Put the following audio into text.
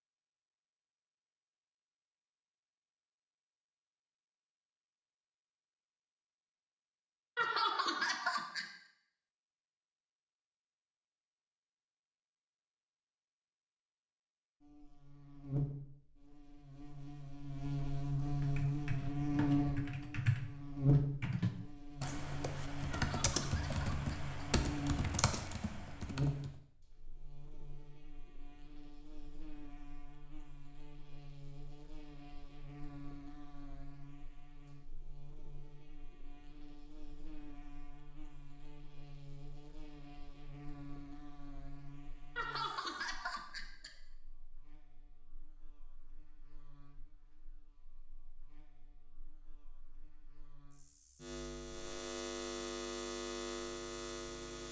(no speech)